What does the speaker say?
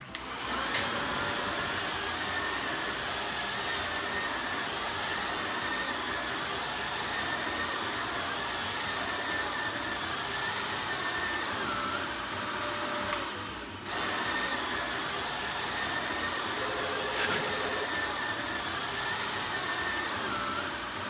(no speech)